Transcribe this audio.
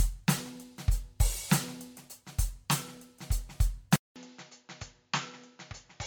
(no speech)